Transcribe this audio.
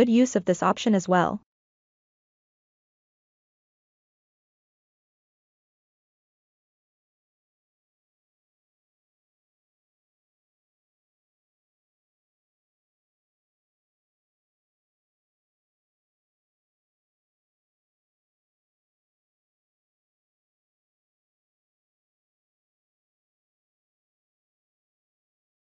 good use of this option as well.